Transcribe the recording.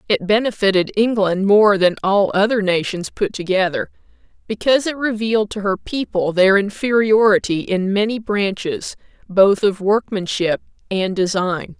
It benefited England more than all other nations put together, because it revealed to her people their inferiority in many branches, both of workmanship and design.